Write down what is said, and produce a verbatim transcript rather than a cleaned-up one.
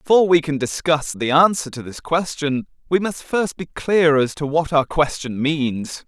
Before we can discuss the answer to this question, we must first be clear as to what our question means.